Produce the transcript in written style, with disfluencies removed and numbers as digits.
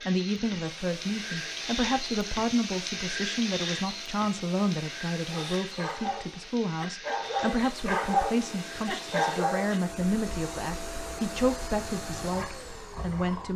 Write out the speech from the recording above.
and the evening of their first meeting, and perhaps with a pardonable superstition that it was not chance alone that had guided her willful feet to the schoolhouse, and perhaps with a complacent consciousness of the rare magnanimity of the act, he choked back his dislike and went to